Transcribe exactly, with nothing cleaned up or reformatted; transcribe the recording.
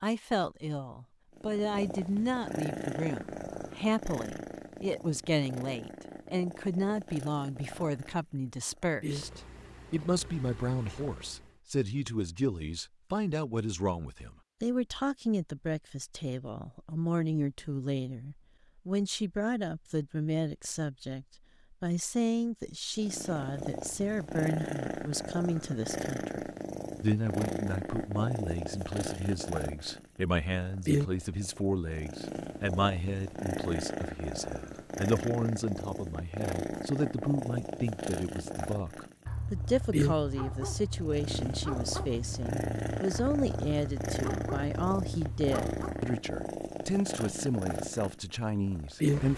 I felt ill, but I did not leave the room. Happily, it was getting late, and could not be long before the company dispersed. It, it must be my brown horse, said he to his gillies. Find out what is wrong with him. They were talking at the breakfast table a morning or two later, when she brought up the dramatic subject by saying that she saw that Sarah Bernhardt was coming to this country. Then I went and I put my legs in place of his legs, and my hands in place of his forelegs, and my head in place of his head, and the horns on top of my head, so that the brute might think that it was the buck. The difficulty of the situation she was facing was only added to by all he did. Literature tends to assimilate itself to Chinese, and